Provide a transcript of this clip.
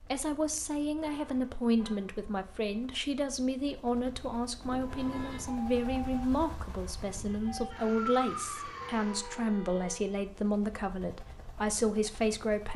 As I was saying, I have an appointment with my friend. She does me the honor to ask my opinion on some very remarkable specimens of old lace. Hands tremble as he laid them on the coverlet. I saw his face grow pale.